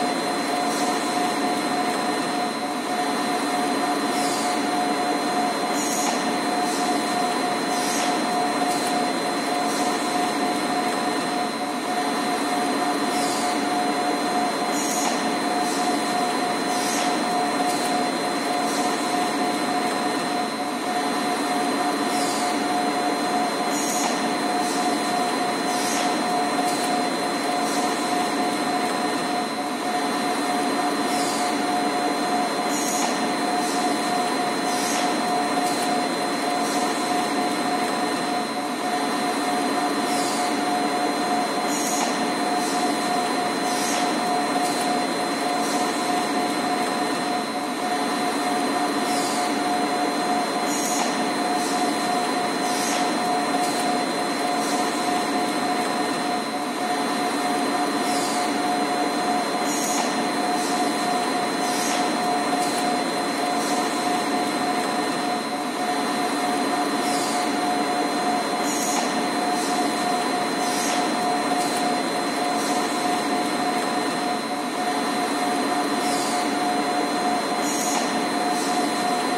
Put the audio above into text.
(no speech)